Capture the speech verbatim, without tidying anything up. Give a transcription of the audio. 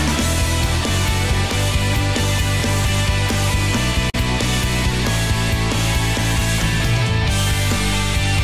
(no speech)